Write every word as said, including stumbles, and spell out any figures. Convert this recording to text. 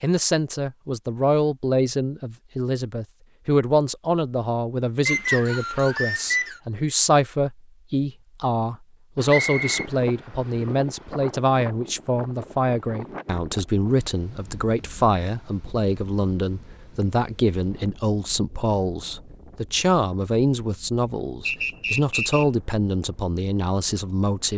In the centre was the royal blazon of Elizabeth, who had once honoured the hall with a visit during a progress, and whose cipher E R was also displayed upon the immense plate of iron which formed the fire grate. Account has been written of the great fire and plague of London than that given in Old Saint Paul's. The charm of Ainsworth's novels is not at all dependent upon the analysis of motive